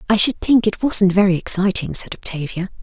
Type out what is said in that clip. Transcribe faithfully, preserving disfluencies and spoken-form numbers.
"I should think it wasn't very exciting," said Octavia.